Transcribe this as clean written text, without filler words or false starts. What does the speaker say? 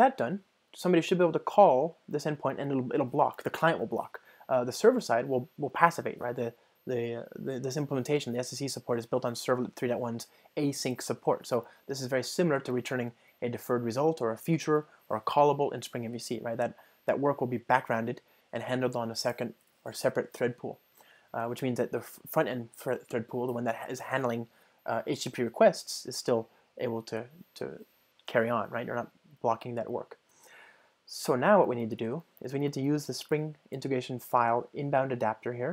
That done, somebody should be able to call this endpoint and it'll block. The client will block. The server side will passivate, right? This implementation, the SSE support, is built on Servlet 3.1's async support. So this is very similar to returning a deferred result or a future or a callable in Spring MVC, right? That work will be backgrounded and handled on a second or separate thread pool, which means that the front end thread pool, the one that is handling HTTP requests, is still able to carry on, right? You're not blocking that work. So now what we need to do is we need to use the Spring integration file inbound adapter here.